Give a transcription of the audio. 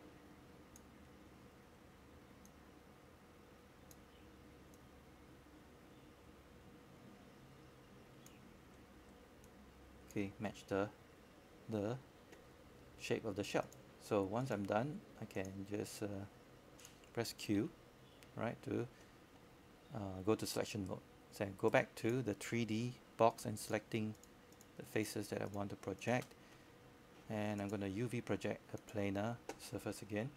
Okay, match the shape of the shell. So once I'm done, I can just press Q, right, to go to selection mode. So I go back to the 3D box and selecting the faces that I want to project, and I'm going to UV project a planar surface again.